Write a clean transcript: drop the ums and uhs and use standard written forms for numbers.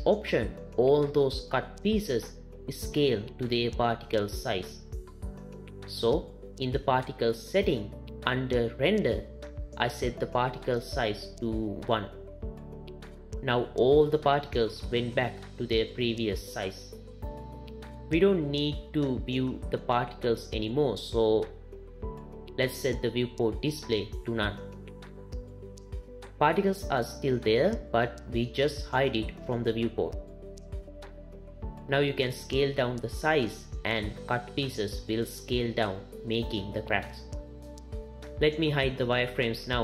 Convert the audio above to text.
option all those cut pieces scale to their particle size. So in the particle setting under render, I set the particle size to 1. Now all the particles went back to their previous size. We don't need to view the particles anymore, so let's set the viewport display to none. Particles are still there, but we just hide it from the viewport. Now you can scale down the size and cut pieces will scale down, making the cracks. Let me hide the wireframes now